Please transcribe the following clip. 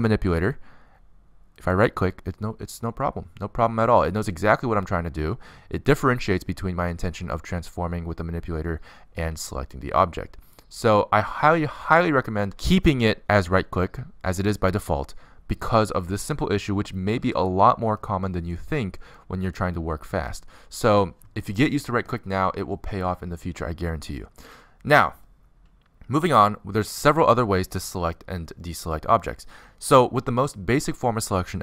manipulator. If I right click, it's no problem. No problem at all. It knows exactly what I'm trying to do. It differentiates between my intention of transforming with the manipulator and selecting the object. So I highly recommend keeping it as right click as it is by default because of this simple issue, which may be a lot more common than you think when you're trying to work fast. So if you get used to right click now, it will pay off in the future, I guarantee you. Now, moving on, there's several other ways to select and deselect objects. So with the most basic form of selection